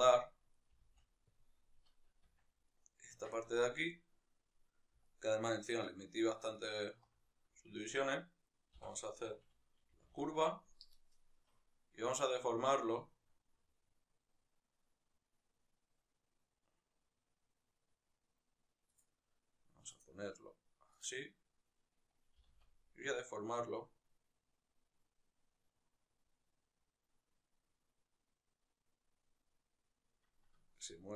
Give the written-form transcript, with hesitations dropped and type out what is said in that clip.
esta parte de aquí, que además encima le metí bastante subdivisiones. Vamos a hacer la curva y vamos a deformarlo vamos a ponerlo así y voy a deformarlo que se mueve.